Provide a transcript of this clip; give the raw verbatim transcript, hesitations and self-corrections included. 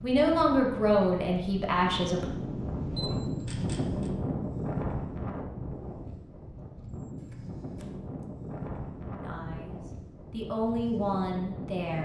We no longer groan and heap ashes upon. Eyes, the only one there.